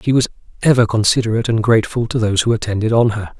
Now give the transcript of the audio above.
He was ever considerate and grateful to those who attended on her.